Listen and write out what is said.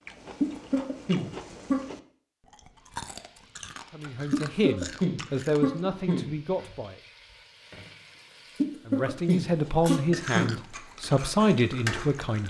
Coming home to him, as there was nothing to be got by it, and resting his head upon his hand, subsided into a kind